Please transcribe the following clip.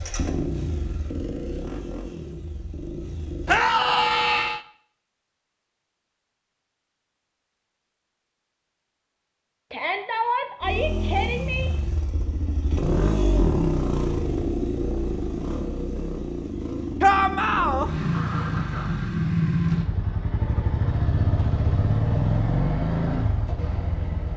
$10? Are you kidding me? Come on!